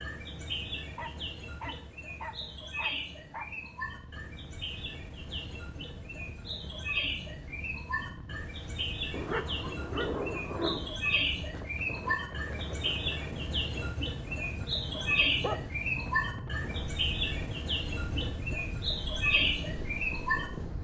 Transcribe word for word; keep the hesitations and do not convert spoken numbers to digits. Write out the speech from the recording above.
(no speech)